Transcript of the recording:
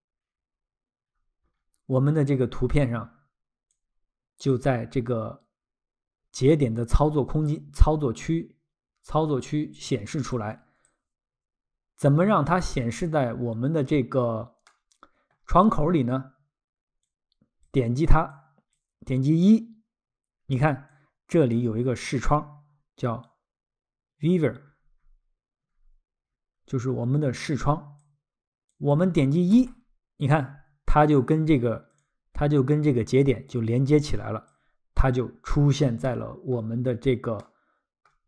我们的这个图片上就在这个节点的操作区显示出来。怎么让它显示在我们的这个窗口里呢？点击它，点击1，你看这里有一个视窗叫 Viewer， 就是我们的视窗。我们点击1，你看它就跟这个节点就连接起来了，它就出现在了我们的这个